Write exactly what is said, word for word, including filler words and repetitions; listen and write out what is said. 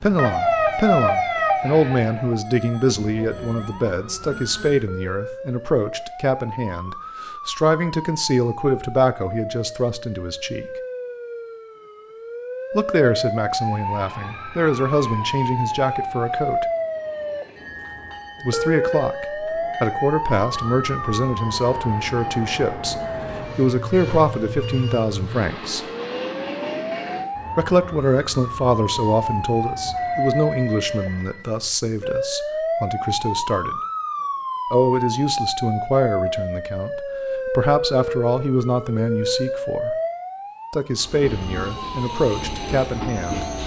Penelon! Penelon! An old man who was digging busily at one of the beds stuck his spade in the earth and approached, cap in hand, striving to conceal a quid of tobacco he had just thrust into his cheek. "Look there," said Maximilian, laughing. "There is her husband changing his jacket for a coat." It was three o'clock. At a quarter past, a merchant presented himself to insure two ships. It was a clear profit of fifteen thousand francs. Recollect what our excellent father so often told us. It was no Englishman that thus saved us. Monte Cristo started. "Oh, it is useless to inquire," returned the count. "Perhaps, after all, he was not the man you seek for." He stuck his spade in the earth and approached, cap in hand,